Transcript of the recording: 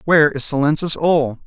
Where is Silence's owl?